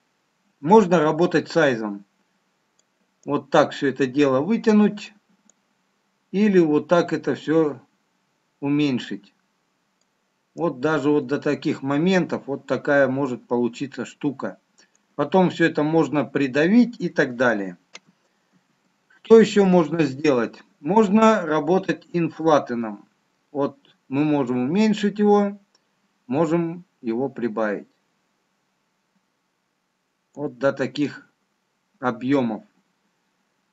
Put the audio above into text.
Можно работать сайзом. Вот так все это дело вытянуть. Или вот так это все уменьшить. Вот даже вот до таких моментов вот такая может получиться штука. Потом все это можно придавить и так далее. Что еще можно сделать? Можно работать инфлатеном. Вот мы можем уменьшить его, можем его прибавить. Вот до таких объемов.